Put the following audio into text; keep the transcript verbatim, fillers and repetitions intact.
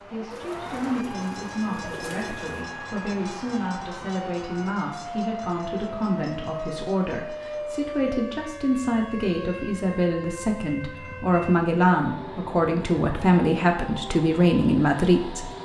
His street Dominican is not a directory, for very soon after celebrating Mass he had gone to the convent of his order, situated just inside the gate of Isabel the Second, or of Magellan, according to what family happened to be reigning in Madrid.